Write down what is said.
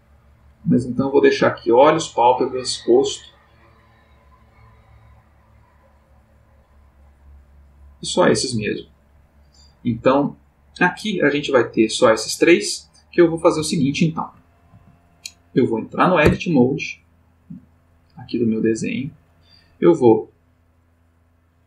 Mas então eu vou deixar aqui olhos, pálpebras, rosto. E só esses mesmo. Então, aqui a gente vai ter só esses 3, que eu vou fazer o seguinte então. Eu vou entrar no Edit Mode, aqui do meu desenho. Eu vou